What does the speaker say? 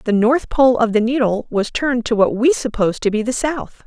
the north pole of the needle was turned to what we suppose to be the south.